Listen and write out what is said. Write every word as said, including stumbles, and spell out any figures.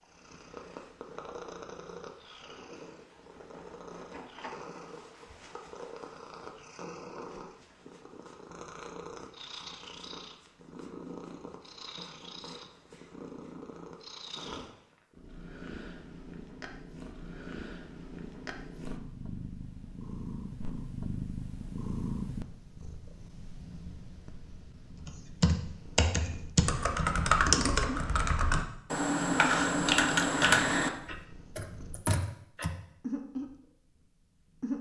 (no speech)